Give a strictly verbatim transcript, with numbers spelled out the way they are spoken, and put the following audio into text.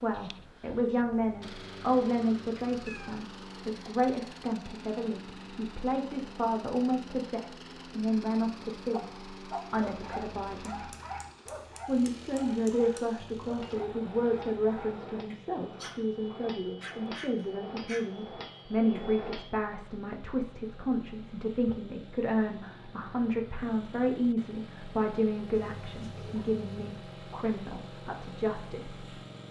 Well, it was young Leonard, old Leonard the draper's son, the greatest scamp who's ever lived. He played his father almost to death and then ran off to sea. I never could abide him. When the strange idea flashed across him that his words had reference to himself, he was incredulous and ashamed of entertaining it. Many a freakish barrister might twist his conscience into thinking that he could earn a hundred pounds very easily by doing a good action and giving me, a criminal, up to justice.